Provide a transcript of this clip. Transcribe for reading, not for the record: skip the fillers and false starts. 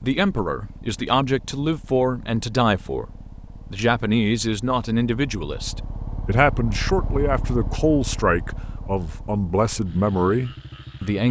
The emperor is the object to live for and to die for. The Japanese is not an individualist. It happened shortly after the coal strike of unblessed memory. The